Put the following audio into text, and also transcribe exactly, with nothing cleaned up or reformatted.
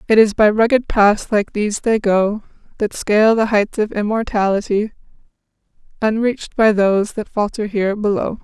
It is by rugged paths like these they go, that scale the heights of immortality, unreached by those that falter here below.